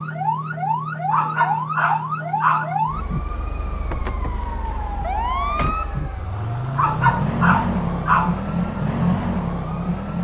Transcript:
(no speech)